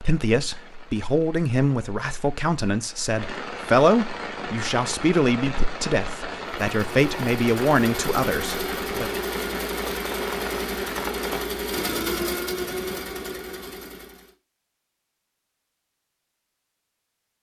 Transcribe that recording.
Pentheus, beholding him with wrathful countenance, said, Fellow, you shall speedily be put to death, that your fate may be a warning to others.